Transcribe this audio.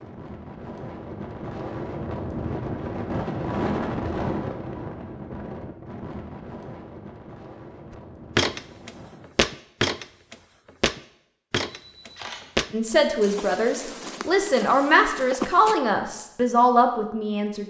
and said to his brothers, "Listen, our master is calling us." "What is all up with me?" answered